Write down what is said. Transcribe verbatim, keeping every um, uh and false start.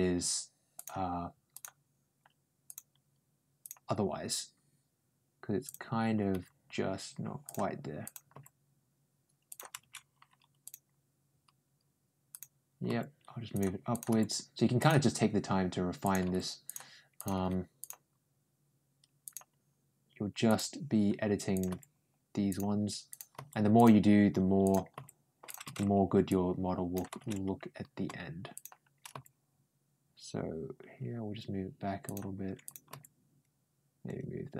is uh, otherwise, because it's kind of just not quite there. Yep, I'll just move it upwards. So you can kind of just take the time to refine this. Um, you'll just be editing these ones, and the more you do, the more the more good your model will look at the end. So here we'll just move it back a little bit. Maybe move